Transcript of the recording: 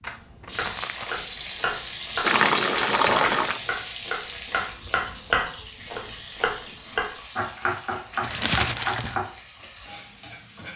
(no speech)